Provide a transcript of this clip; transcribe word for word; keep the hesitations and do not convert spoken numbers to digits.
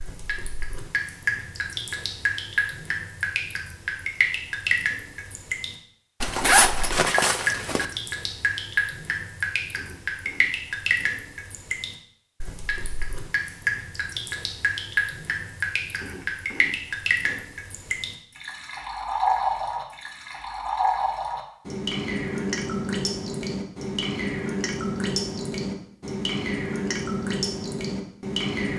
(no speech)